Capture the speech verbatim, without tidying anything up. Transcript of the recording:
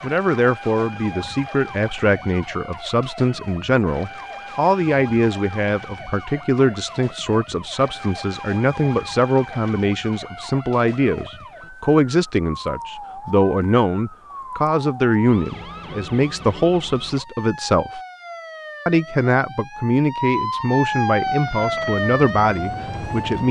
Whatever therefore be the secret abstract nature of substance in general, all the ideas we have of particular distinct sorts of substances are nothing but several combinations of simple ideas, coexisting in such, though unknown, cause of their union, as makes the whole subsist of itself. The body cannot but communicate its motion by impulse to another body, which it means